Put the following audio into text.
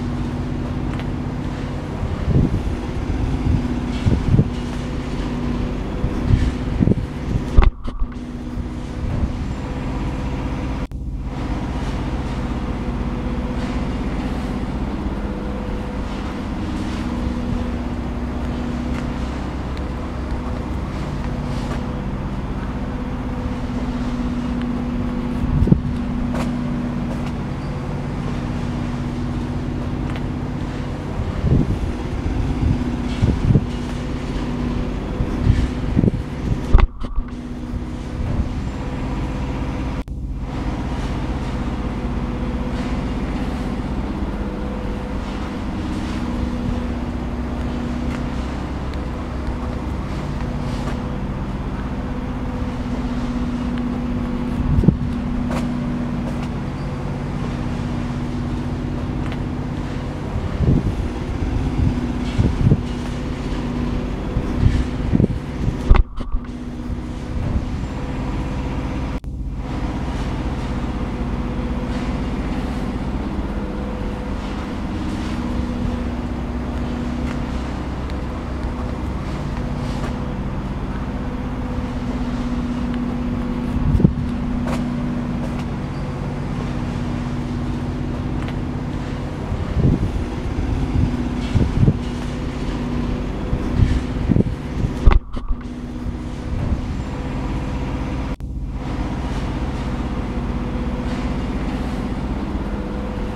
(no speech)